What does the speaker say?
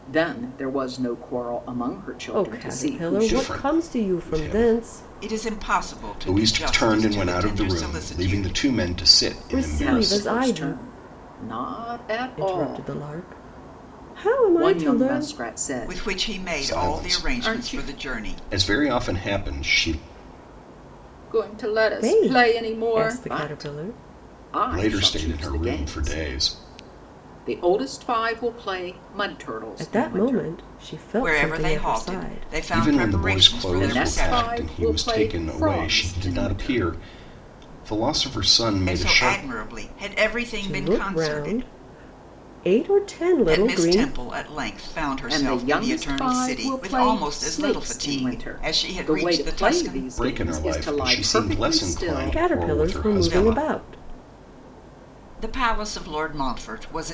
Then there was no quarrel among her children to see who should. What comes to you from thence? It is impossible to Louise turned and went out of the room, leaving the two men to sit in embarrassment. Receive as I do. Not at all, interrupted the lark. How am I to learn? One young muskrat said, with which he made all the arrangements for the journey. As very often happens, she... Going to let us play any more? Asked the caterpillar. Later stayed in her room for days. The oldest 5 will play mud turtles. At that moment, she felt wherever they halted, they found even when the boy's clothes were packed and he was taken away, she did not appear. Philosopher's Son made a sharp... admirably had everything been concerted. 8 or 10 little green... Miss Temple at length found herself in the Eternal City with almost as little fatigue as she had reached the Tuscan. Break in her life, and she seemed less inclined to quarrel with her husband. The palace of Lord Montfort was